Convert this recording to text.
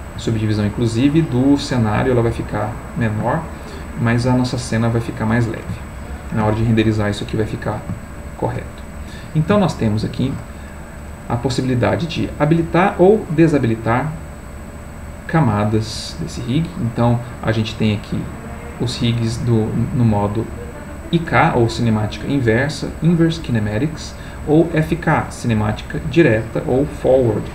subdivisão inclusive do cenário ela vai ficar menor, mas a nossa cena vai ficar mais leve. Na hora de renderizar isso aqui vai ficar correto. Então nós temos aqui a possibilidade de habilitar ou desabilitar camadas desse rig. Então a gente tem aqui os rigs no modo IK, ou cinemática inversa, Inverse Kinematics, ou FK, cinemática direta, ou Forward